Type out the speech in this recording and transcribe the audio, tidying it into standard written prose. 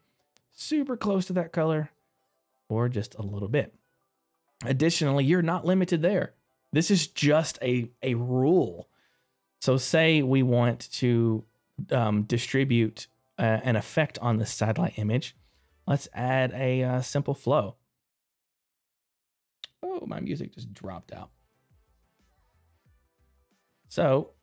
super close to that color or just a little bit. Additionally, you're not limited there. This is just a rule. So say we want to distribute an effect on this satellite image. Let's add a simple flow. Oh, my music just dropped out. So